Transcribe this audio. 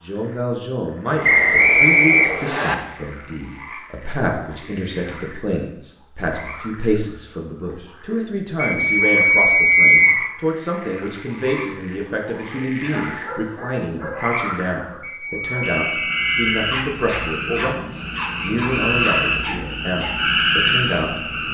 Jean Valjean might be but 3 leagues distant from D——. A path which intersected the plains passed a few paces from the bush. 2 or 3 times he ran across the plain towards something which conveyed to him the effect of a human being reclining or crouching down. It turned out to be nothing but brushwood or rocks, nearly on a level with the earth. Now, it turned out